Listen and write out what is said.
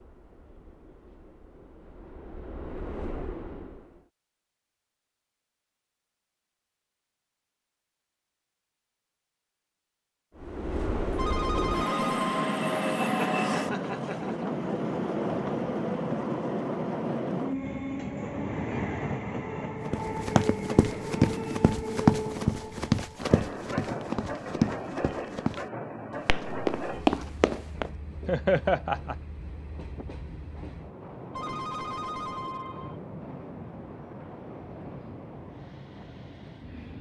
(no speech)